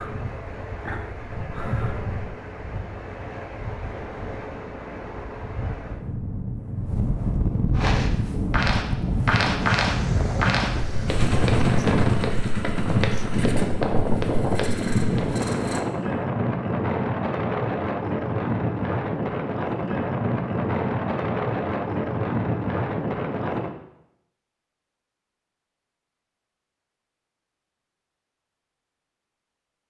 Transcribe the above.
(no speech)